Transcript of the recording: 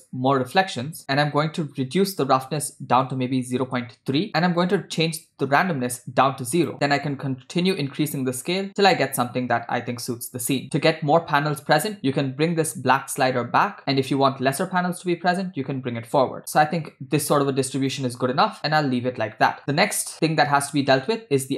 more reflections, and I'm going to reduce the roughness down to maybe 0.3, and I'm going to change the randomness down to 0. Then I can continue increasing the scale till I get something that I think suits the scene. To get more panels present, you can bring this black slider back, and if you want lesser panels to be present, you can bring it forward. So I think this sort of a distribution is good enough, and I'll leave it like that. The next thing that has to be dealt with is the